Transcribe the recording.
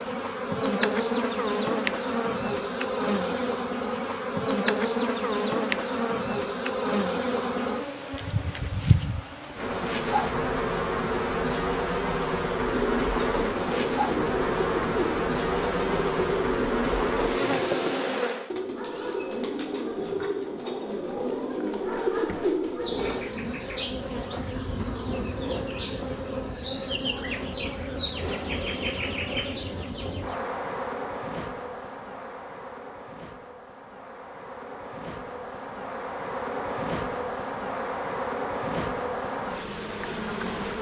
(no speech)